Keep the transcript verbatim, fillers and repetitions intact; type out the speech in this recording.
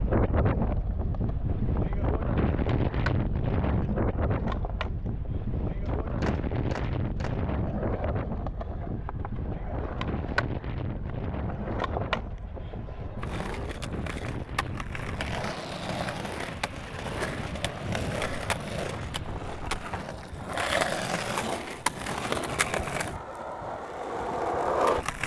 (no speech)